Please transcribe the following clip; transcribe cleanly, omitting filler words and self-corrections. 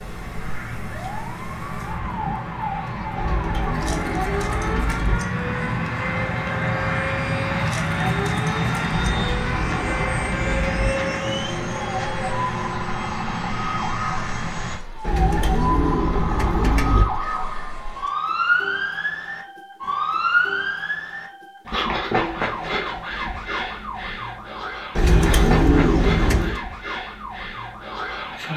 (no speech)